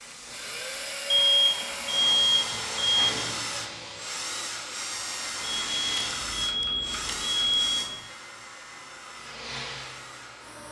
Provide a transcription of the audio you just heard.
(no speech)